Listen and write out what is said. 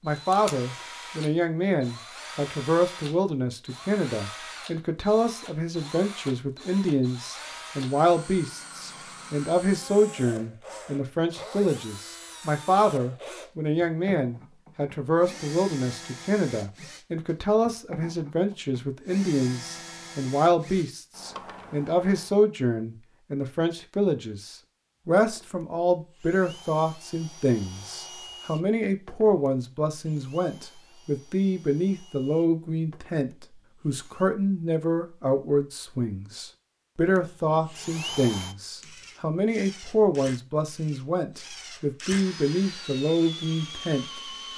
My father, when a young man, had traversed the wilderness to Canada and could tell us of his adventures with Indians and wild beasts and of his sojourn in the French villages. My father, when a young man, had traversed the wilderness to Canada and could tell us of his adventures with Indians and wild beasts and of his sojourn in the French villages. Rest from all bitter thoughts and things. How many a poor one's blessings went with thee beneath the low green tent, whose curtain never outward swings. Bitter thoughts and things. How many a poor one's blessings went with thee beneath the low green tent,